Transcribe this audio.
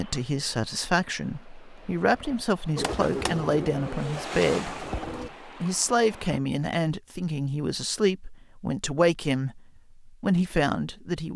to his satisfaction. He wrapped himself in his cloak and lay down upon his bed. His slave came in, and, thinking he was asleep, went to wake him, when he found that he